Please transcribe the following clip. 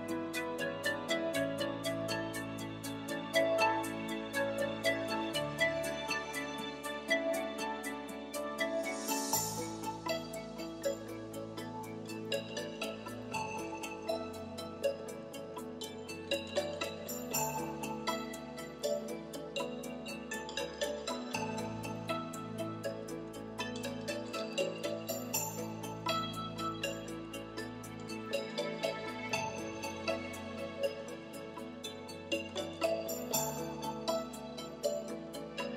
(no speech)